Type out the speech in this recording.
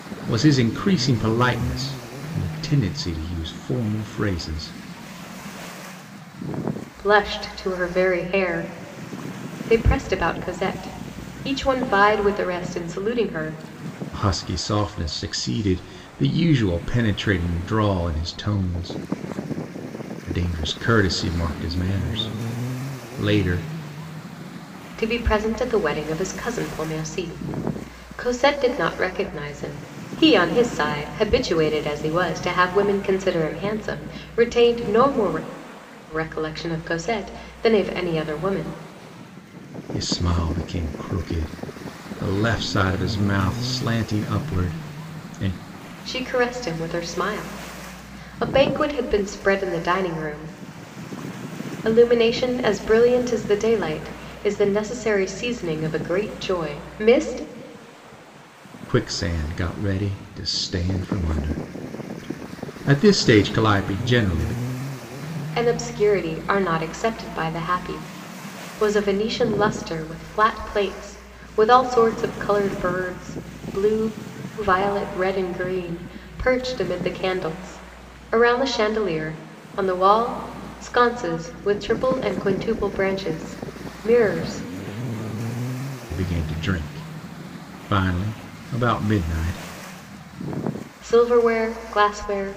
was his increasing politeness and a tendency to use formal phrases. Blushed to her very hair, they pressed about Cosette. Each one vied with the rest in saluting her. Husky softness succeeded the usual penetrating drawl in his tones. A dangerous courtesy marked his manners. Later, to be present at the wedding of his cousin Pontmercy. Cosette did not recognize him. He, on his side, habituated as he was to have women consider him handsome, retained no more recollection of Cosette than of any other woman. His smile became crooked, the left side of his mouth slanting upward, and she caressed him with her smile. A banquet had been spread in the dining room. Illumination as brilliant as the daylight is the necessary seasoning of a great joy. Mist? Quicksand got ready to stand from under. At this stage, Calliope generally, and obscurity are not accepted by the happy, was a Venetian luster with flat plates, with all sorts of colored birds, blue, violet, red, and green, perched amid the candles. Around the chandelier, on the wall, sconces with triple and quintuple branches, mirrors. They began to drink. Finally, about midnight, silverware, glassware,